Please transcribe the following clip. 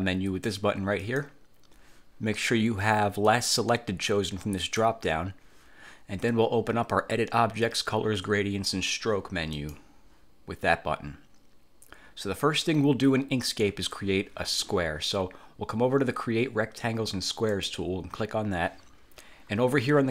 menu with this button right here. Make sure you have last selected chosen from this drop down, and then we'll open up our Edit Objects, Colors, Gradients, and Stroke menu with that button. So the first thing we'll do in Inkscape is create a square. So we'll come over to the Create Rectangles and Squares tool and click on that. And over here on the